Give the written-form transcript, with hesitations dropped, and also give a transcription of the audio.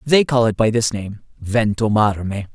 They call it by this name, vento marme.